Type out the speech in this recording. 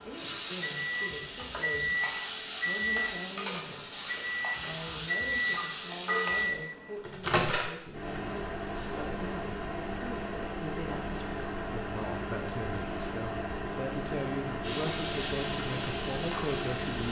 Tell you, the Russians are going to make a formal protest